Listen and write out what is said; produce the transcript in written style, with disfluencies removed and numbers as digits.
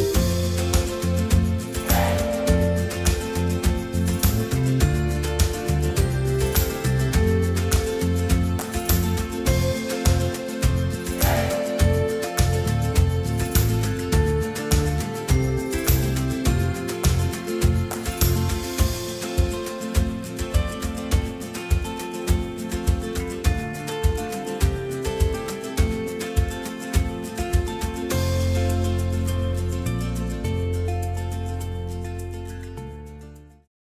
(no speech)